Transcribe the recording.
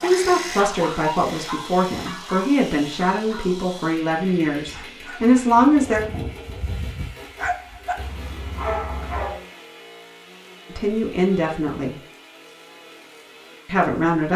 He was not flustered by what was before him, for he had been shadowing people for 11 years, and as long as their continue indefinitely. Haven't rounded